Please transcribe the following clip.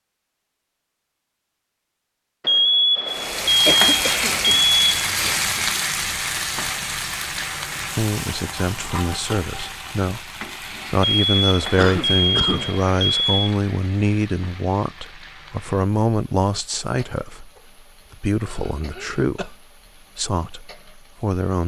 Who is exempt from this service? No, not even those very things which arise only when need and want are for a moment lost sight of, the beautiful and the true, sought for their own